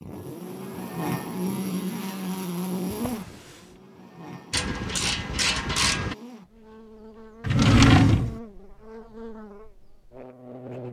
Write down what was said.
(no speech)